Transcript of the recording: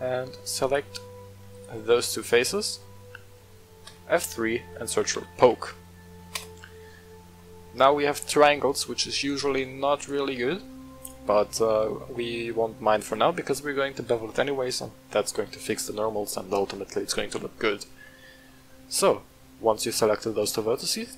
and select those two faces, F3 and search for poke. Now we have triangles, which is usually not really good, but we won't mind for now because we're going to bevel it anyways, and that's going to fix the normals and ultimately it's going to look good. So, once you selected those two vertices,